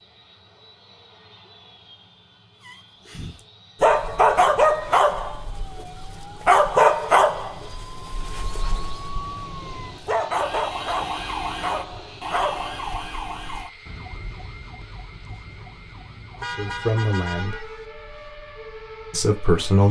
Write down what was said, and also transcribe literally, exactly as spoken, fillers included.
From the land of personal